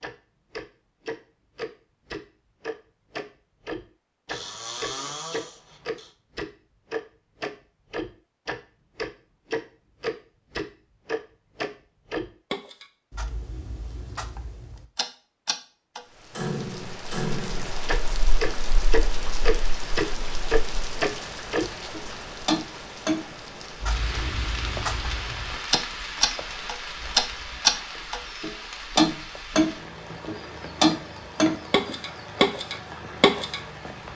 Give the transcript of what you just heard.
(no speech)